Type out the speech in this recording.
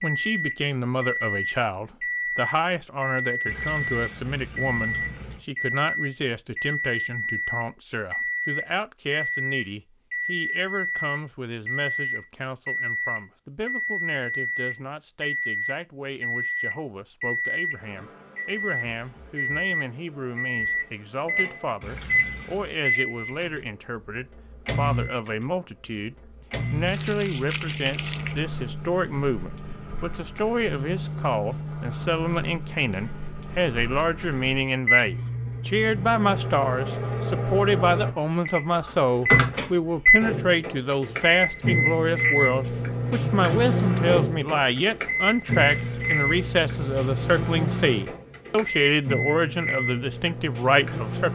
When she became the mother of a child, the highest honor that could come to a Semitic woman, she could not resist the temptation to taunt Sarah. To the outcast and needy, he ever comes with his message of counsel and promise. The biblical narrative does not state the exact way in which Jehovah spoke to Abraham. Abraham, whose name in Hebrew means exalted father, or as it was later interpreted, father of a multitude, naturally represents this historic movement. But the story of his call and settlement in Canaan has a larger meaning and value. Cheered by my stars, supported by the omens of my soul, we will penetrate to those vast and glorious worlds which my wisdom tells me lie yet untracked in the recesses of the circling sea. Associated the origin of the distinctive rite of circumcision.